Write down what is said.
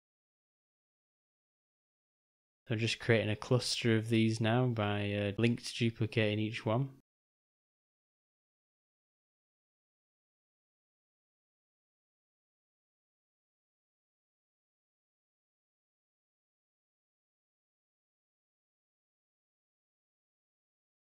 So just creating a cluster of these now by linked duplicating each one.